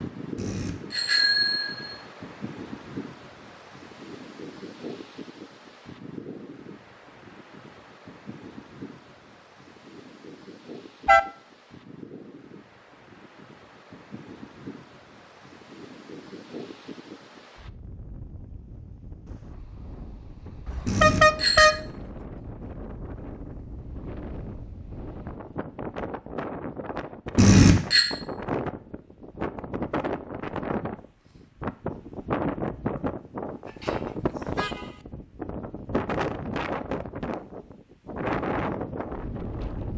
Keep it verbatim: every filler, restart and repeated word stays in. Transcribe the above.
(no speech)